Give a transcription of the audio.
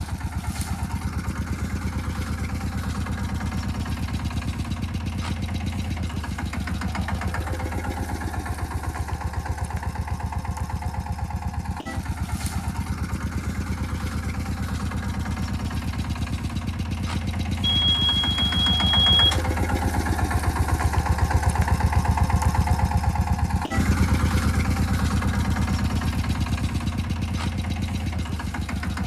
(no speech)